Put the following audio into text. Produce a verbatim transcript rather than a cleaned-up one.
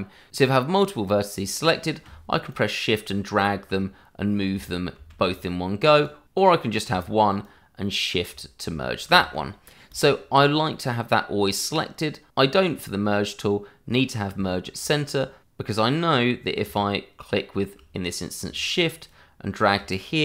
So if I have multiple vertices selected, I can press shift and drag them and move them both in one go, or I can just have one and shift to merge that one. So I like to have that always selected. I don't, for the merge tool, need to have merge at center, because I know that if I click with, in this instance, shift and drag to here,